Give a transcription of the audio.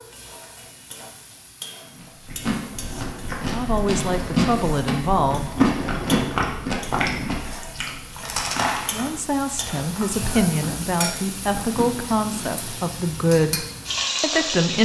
Not always like the trouble it involved. Once asked him his opinion about the ethical concept of the good. A victim